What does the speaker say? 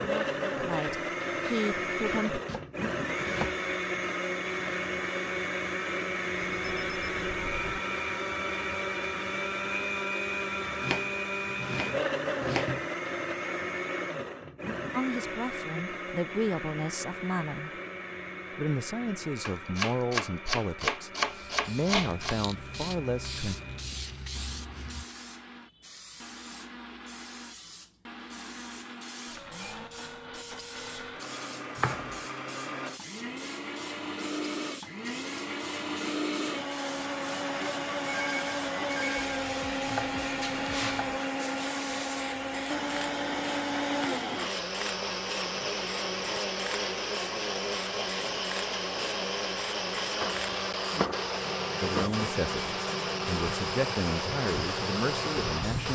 Right. He can. On his brethren, the agreeableness of manner. But in the sciences of morals and politics, men are found far less of their own necessities, and would subject them entirely to the mercy of the national